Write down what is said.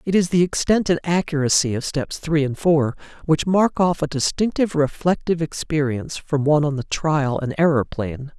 It is the extent and accuracy of steps 3 and 4 which mark off a distinctive reflective experience from one on the trial and error plane.